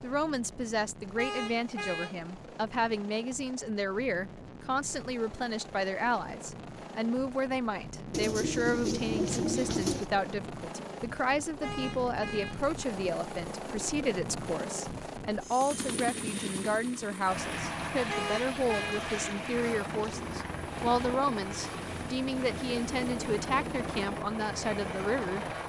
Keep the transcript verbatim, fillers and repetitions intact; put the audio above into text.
The Romans possessed the great advantage over him of having magazines in their rear, constantly replenished by their allies, and move where they might, they were sure of obtaining subsistence without difficulty. The cries of the people at the approach of the elephant preceded its course, and all took refuge in gardens or houses, could the better hold with his inferior forces, while the Romans, deeming that he intended to attack their camp on that side of the river,